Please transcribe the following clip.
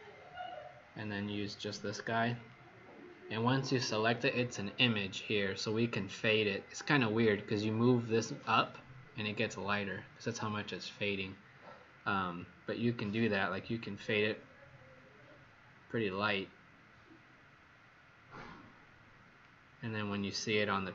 and then use just this guy. And once you select it, it's an image here, so we can fade it. It's kind of weird because you move this up and it gets lighter, because that's how much it's fading. But you can do that, like you can fade it pretty light, and then when you see it on the